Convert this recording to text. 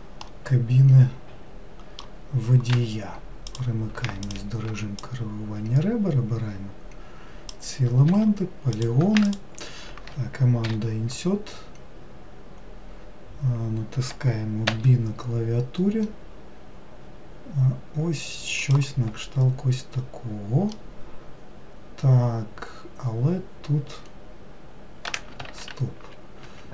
кабіни водія. Перемикаємось до режиму керування ребер, обираємо ці елементи, полігони, команда Insert, натискаємо B на клавіатурі, ось щось на кшталт ось такого. Так, але тут стоп.